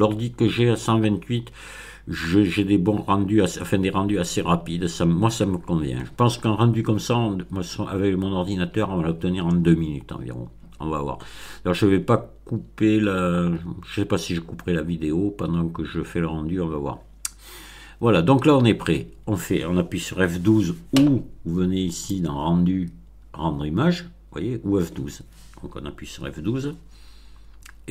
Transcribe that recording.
L'ordi que j'ai à 128, j'ai des bons rendus, des rendus assez rapides. Moi, ça me convient. Je pense qu'un rendu comme ça, avec mon ordinateur, on va l'obtenir en 2 minutes environ. On va voir. Alors, je ne vais pas couper je ne sais pas si je couperai la vidéo pendant que je fais le rendu, on va voir. Voilà, donc là, on est prêt. On appuie sur F12 ou vous venez ici dans rendu, rendre image, vous voyez, ou F12. Donc, on appuie sur F12.